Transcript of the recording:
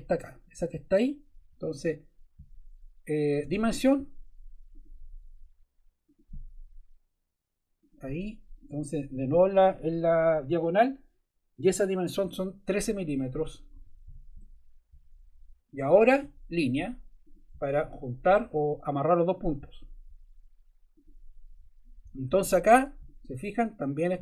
está acá, esa que está ahí. Entonces, dimensión, ahí, entonces de nuevo en la diagonal, y esa dimensión son 13 milímetros. Y ahora línea para juntar o amarrar los dos puntos. Entonces acá, se fijan, también